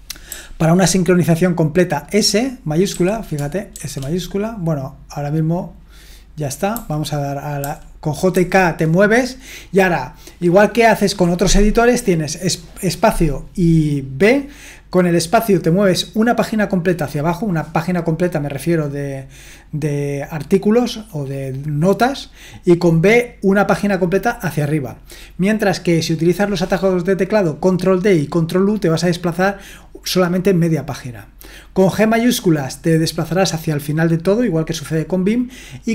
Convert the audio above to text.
Para una sincronización completa S mayúscula, fíjate, S mayúscula, bueno, ahora mismo ya está, vamos a dar a la... Con JK te mueves y ahora, igual que haces con otros editores, tienes espacio y B. Con el espacio te mueves una página completa hacia abajo, una página completa me refiero de artículos o de notas, y con B una página completa hacia arriba. Mientras que si utilizas los atajos de teclado Control D y Control U te vas a desplazar solamente media página. Con G mayúsculas te desplazarás hacia el final de todo, igual que sucede con BIM, y